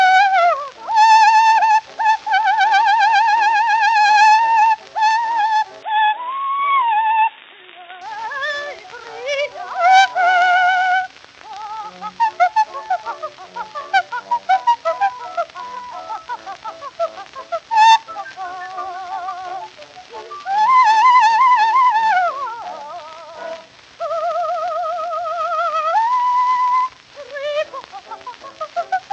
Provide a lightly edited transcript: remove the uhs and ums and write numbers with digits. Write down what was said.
(no speech)